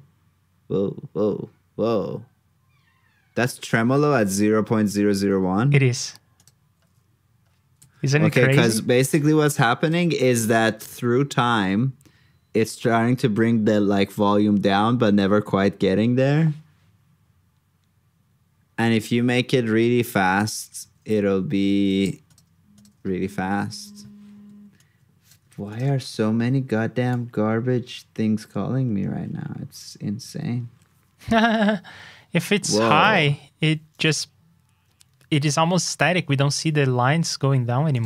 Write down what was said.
Whoa. That's tremolo at 0.001? It is. Isn't it crazy? Okay, because basically what's happening is that through time, it's trying to bring the volume down, but never quite getting there. And if you make it really fast, it'll be really fast. Why are so many goddamn garbage things calling me right now? It's insane. If it's high, it is almost static. We don't see the lines going down anymore.